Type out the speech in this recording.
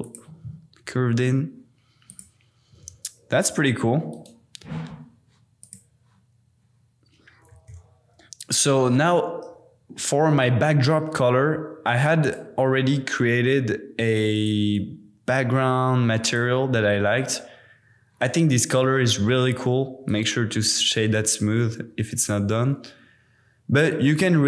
curved in. That's pretty cool. So now for my backdrop color, I had already created a background material that I liked. I think this color is really cool. Make sure to shade that smooth if it's not done. But you can